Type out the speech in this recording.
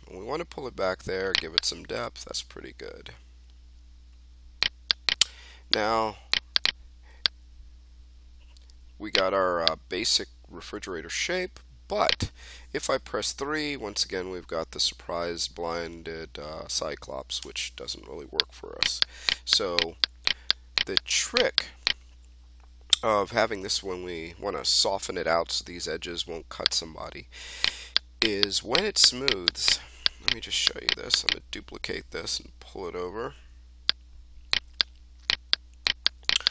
And we want to pull it back there, give it some depth. That's pretty good. Now, we got our basic refrigerator shape, but if I press 3, once again we've got the surprise blinded Cyclops, which doesn't really work for us. So the trick of having this when we want to soften it out so these edges won't cut somebody is when it smooths. Let me just show you this. I'm going to duplicate this and pull it over.